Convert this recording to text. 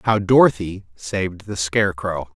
How Dorothy Saved the Scarecrow.